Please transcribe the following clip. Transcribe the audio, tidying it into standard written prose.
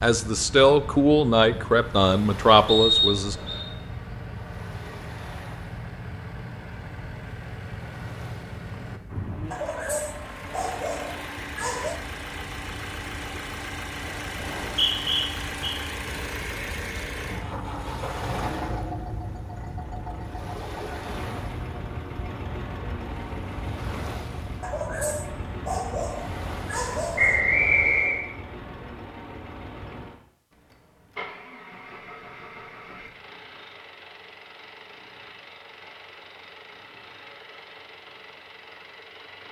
As the still, cool night crept on, Metropolis was